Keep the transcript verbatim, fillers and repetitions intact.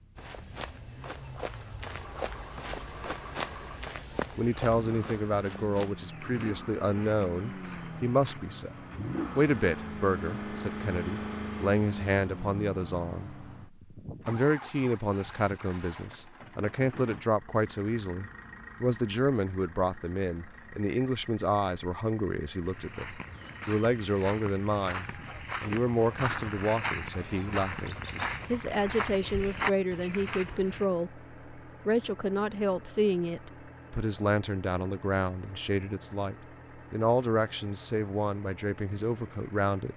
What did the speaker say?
When he tells anything about a girl which is previously unknown, he must be so. Wait a bit, Burger, said Kennedy, laying his hand upon the other's arm. I'm very keen upon this catacomb business, and I can't let it drop quite so easily. It was the German who had brought them in, and the Englishman's eyes were hungry as he looked at them. Your legs are longer than mine, and you are more accustomed to walking, said he, laughing. His agitation was greater than he could control. Rachel could not help seeing it. Put his lantern down on the ground and shaded its light, in all directions save one by draping his overcoat round it,